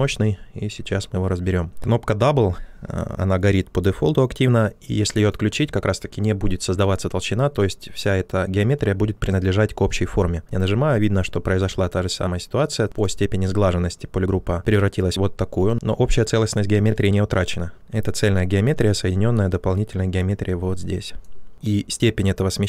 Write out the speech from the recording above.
мощный, и сейчас мы его разберем. Кнопка Double, она горит по дефолту активно, и если ее отключить, как раз таки не будет создаваться толщина, то есть вся эта геометрия будет принадлежать к общей форме. Я нажимаю, видно, что произошла та же самая ситуация. По степени сглаженности полигруппа превратилась в вот такую, но общая целостность геометрии не утрачена. Это цельная геометрия, соединенная дополнительной геометрией вот здесь. И степень этого смещения